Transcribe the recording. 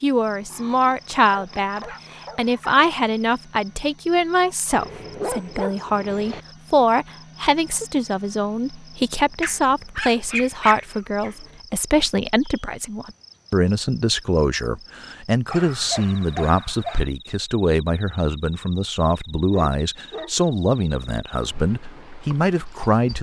You are a smart child, Bab, and if I had enough I'd take you in myself, said Billy heartily, for, having sisters of his own, he kept a soft place in his heart for girls, especially enterprising ones. Her innocent disclosure, and could have seen the drops of pity kissed away by her husband from the soft blue eyes, so loving of that husband, he might have cried to